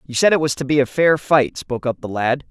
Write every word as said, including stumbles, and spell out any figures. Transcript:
You said it was to be a fair fight, spoke up the lad.